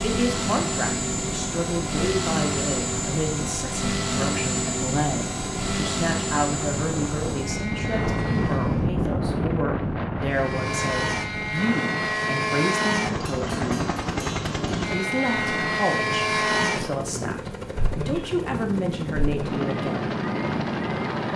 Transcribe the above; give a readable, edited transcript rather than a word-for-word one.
It is heartbreaking to struggle day by day amid incessant corruption and delay, to snatch out of a hurly-burly some shred of humor or pathos, or, dare one say, you, and phrase them into poetry. She's left college. Priscilla snapped. Don't you ever mention her name to me again.